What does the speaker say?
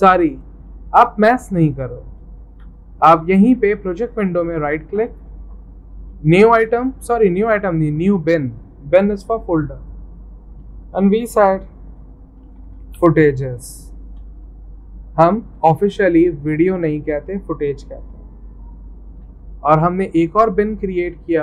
Sorry, आप mess नहीं करो। आप यहीं पे प्रोजेक्ट विंडो में right click, new item, sorry new item नहीं, new bin is for folder, and we said footages। हम ऑफिशियली वीडियो नहीं कहते, फुटेज कहते हैं। और हमने एक और बिन क्रिएट किया